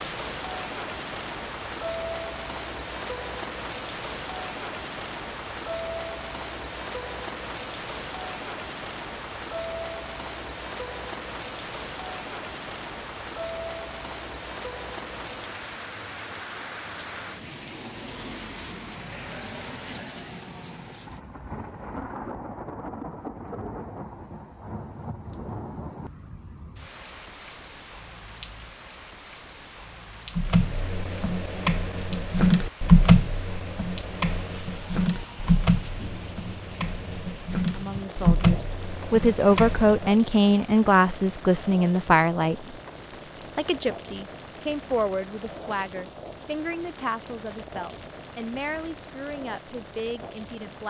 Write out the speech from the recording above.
Among the soldiers, with his overcoat and cane and glasses glistening in the firelight. Like a gypsy, came forward with a swagger, fingering the tassels of his belt, and merrily screwing up his big, impudent black